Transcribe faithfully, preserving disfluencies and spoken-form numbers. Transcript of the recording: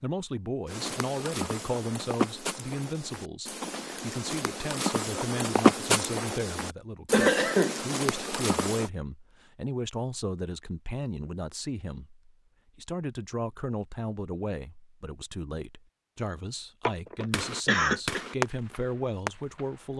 They're mostly boys, and already they call themselves the Invincibles. You can see the tents of the commanding officers over there by that little creek. He wished to avoid him, and he wished also that his companion would not see him. He started to draw Colonel Talbot away, but it was too late. Jarvis, Ike, and Missus Simmons gave him farewells which were full of